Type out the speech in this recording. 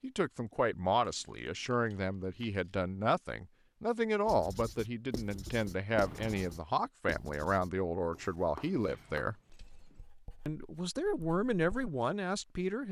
He took them quite modestly, assuring them that he had done nothing at all, but that he didn't intend to have any of the Hawk family around the old orchard while he lived there. "And was there a worm in every one?" asked Peter,